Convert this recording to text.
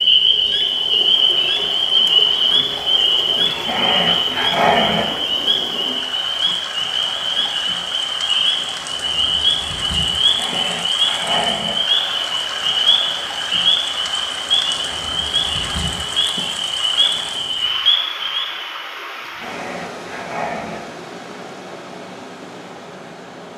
(no speech)